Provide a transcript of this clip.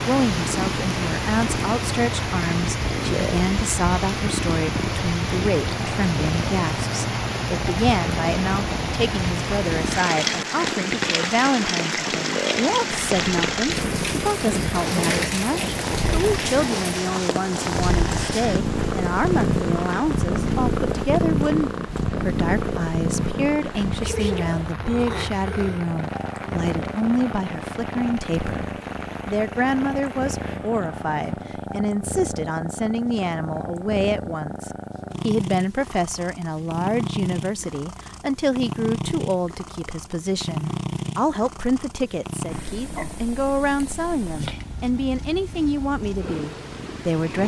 Throwing herself into her aunt's outstretched arms, she began to sob out her story between great, trembling gasps. It began by Malcolm taking his brother aside and offering to trade valentines with him. "Yes," said Malcolm, "that doesn't help matters much. But we children are the only ones who wanted to stay, and our monthly allowances, all put together, wouldn't..." Her dark eyes peered anxiously around the big, shadowy room, lighted only by her flickering taper. Their grandmother was horrified and insisted on sending the animal away at once. He had been a professor in a large university until he grew too old to keep his position. "I'll help print the tickets," said Keith, "and go around selling them, and be in anything you want me to be." They were dressed